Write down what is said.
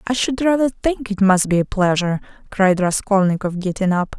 "I should rather think it must be a pleasure," cried Raskolnikov, getting up.